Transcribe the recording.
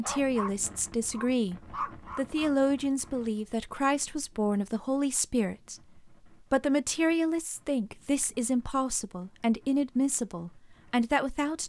Materialists disagree. The theologians believe that Christ was born of the Holy Spirit, but the materialists think this is impossible and inadmissible, and that without